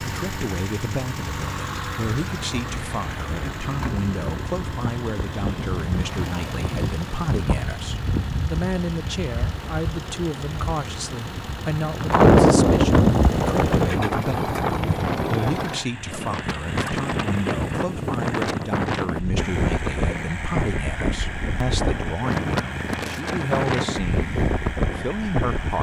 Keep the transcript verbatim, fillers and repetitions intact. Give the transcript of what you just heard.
crept away to the back of the building, where he could see to fire at a top window close by where the doctor and Mister Knightley had been potting at us. The man in the chair eyed the two of them cautiously, and not without suspicion, crept away to the back of the building, where he could see to fire at a top window close by where the doctor and Mister Knightley had been potting at us. Past the drawing room, she beheld a scene filling her heart